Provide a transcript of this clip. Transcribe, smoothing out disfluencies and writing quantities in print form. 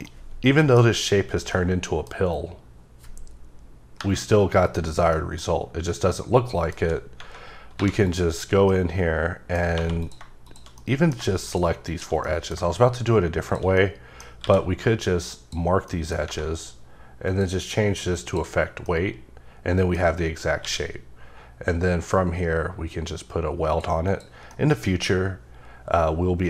even though this shape has turned into a pill, we still got the desired result. It just doesn't look like it. We can just go in here and even just select these 4 edges. I was about to do it a different way, but we could just mark these edges and then just change this to affect weight, and then we have the exact shape. And then from here we can just put a weld on it. In the future we'll be